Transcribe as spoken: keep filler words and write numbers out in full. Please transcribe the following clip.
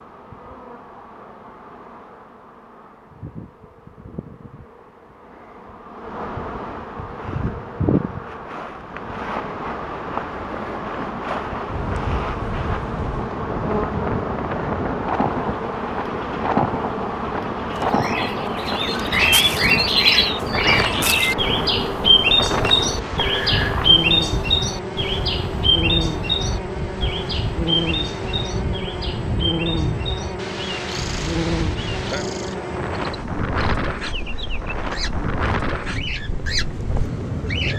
(no speech)